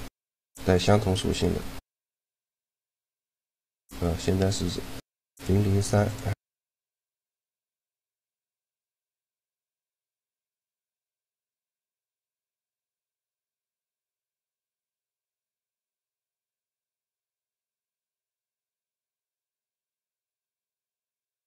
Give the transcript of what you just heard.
带相同属性的。现在是003。